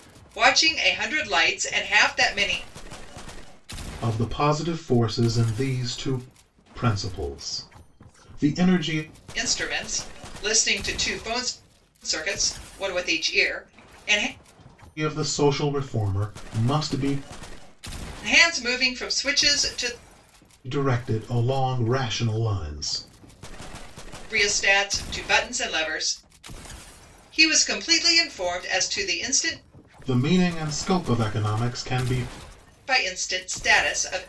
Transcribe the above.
Watching 100 lights and half that many of the positive forces in these two principles. The energy instruments, listening to 2 phone circuits, one with each ear, and of the social reformer must be hands moving from switches to directed along rational lines. Rheostats to buttons and levers. He was completely informed as to the meaning and scope of economics can be by instant status of